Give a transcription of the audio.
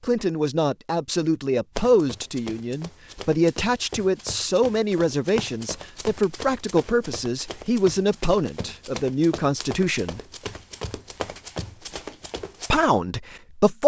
Clinton was not absolutely opposed to union, but he attached to it so many reservations that for practical purposes he was an opponent of the new Constitution. Pound!